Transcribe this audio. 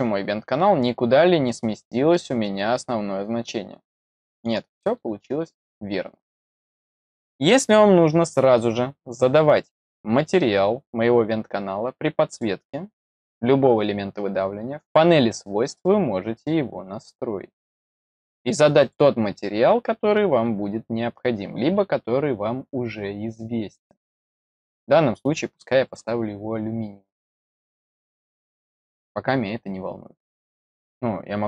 мой ивент-канал, никуда ли не сместилось у меня основное значение? Нет, все получилось верно. Если вам нужно сразу же задавать материал моего ивент-канала при подсветке любого элемента выдавливания, в панели свойств вы можете его настроить и задать тот материал, который вам будет необходим, либо который вам уже известен. В данном случае пускай я поставлю его алюминий. Пока меня это не волнует. Ну, я могу